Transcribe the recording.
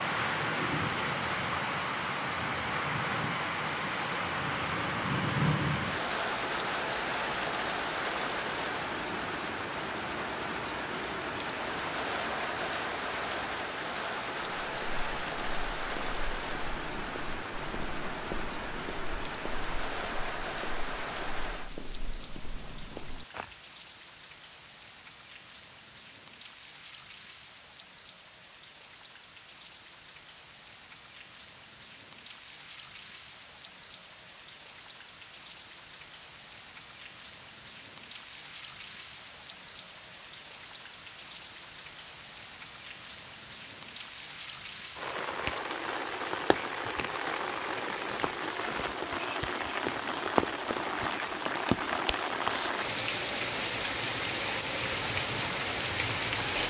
(no speech)